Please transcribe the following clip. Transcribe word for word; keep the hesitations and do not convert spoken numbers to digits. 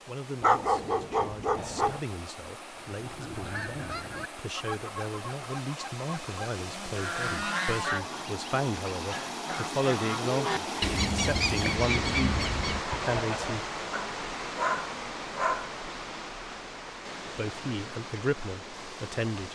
One of the knights who was charged with stabbing himself laid his body bare, to show that there was not the least mark of violence upon his body. The person was found, however, to follow the example, excepting one tree tendency. Both he and Agrippina attended